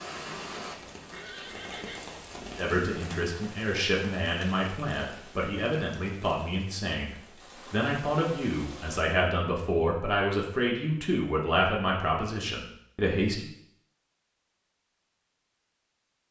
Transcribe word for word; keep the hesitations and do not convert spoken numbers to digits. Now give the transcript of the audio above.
ever to interest an airship man in my plan, but he evidently thought me insane. Then I thought of you, as I have done before, but I was afraid you too would laugh at my proposition. A hasty